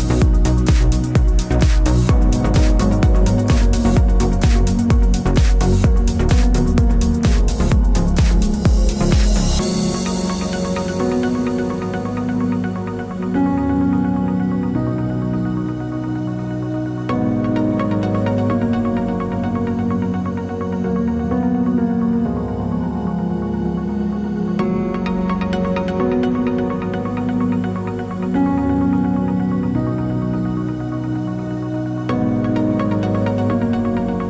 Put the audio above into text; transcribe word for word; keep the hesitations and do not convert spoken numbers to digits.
(no speech)